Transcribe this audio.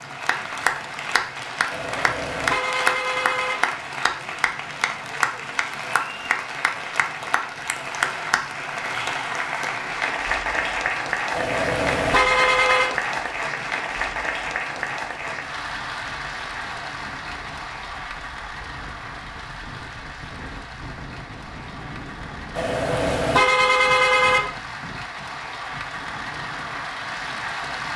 (no speech)